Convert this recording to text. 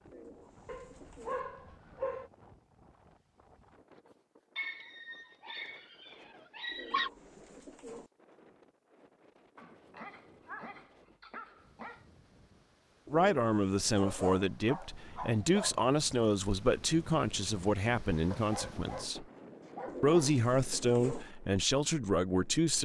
Right arm of the semaphore that dipped, and Duke's honest nose was but too conscious of what happened in consequence. Rosy hearthstone and sheltered rug were too